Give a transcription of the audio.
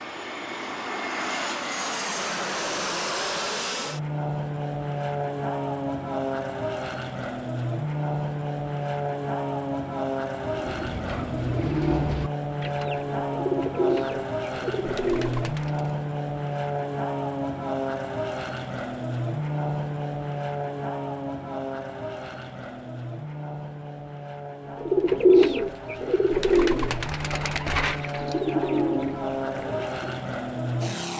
(no speech)